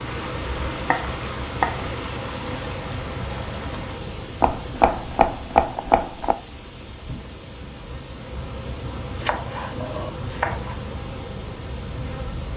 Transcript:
(no speech)